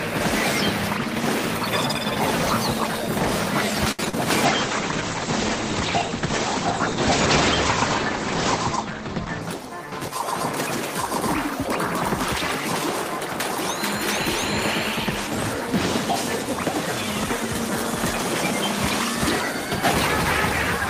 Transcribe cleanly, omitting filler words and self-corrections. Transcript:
(no speech)